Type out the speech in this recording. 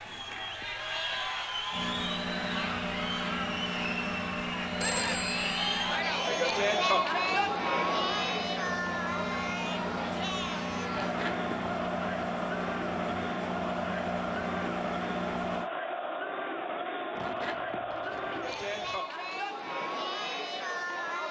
(no speech)